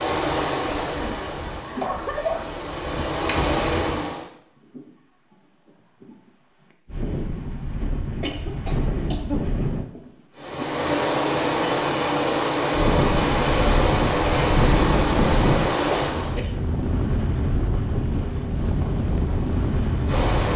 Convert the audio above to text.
(no speech)